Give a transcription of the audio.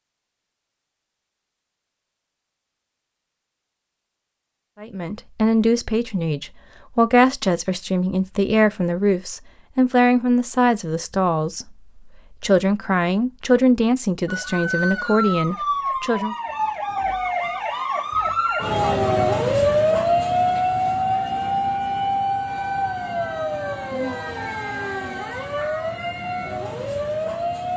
excitement and induce patronage, while gas jets are streaming into the air from the roofs and flaring from the sides of the stalls. Children crying, children dancing to the strains of an accordion, children